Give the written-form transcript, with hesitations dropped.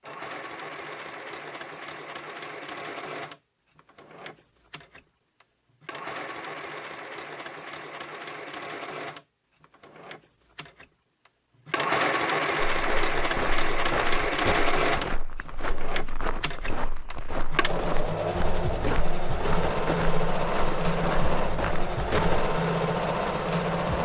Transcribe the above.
(no speech)